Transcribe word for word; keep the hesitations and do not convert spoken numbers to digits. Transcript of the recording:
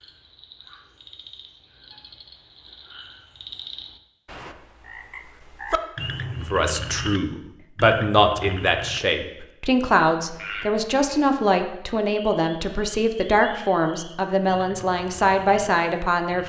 That's true, but not in that shape. Clouds, there was just enough light to enable them to perceive the dark forms of the melons lying side by side upon their